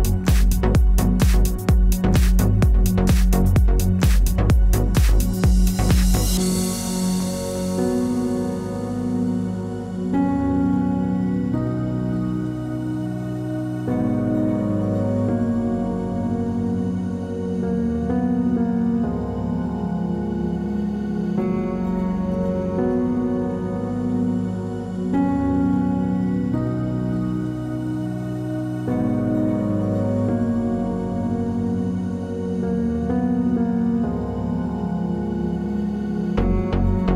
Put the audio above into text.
(no speech)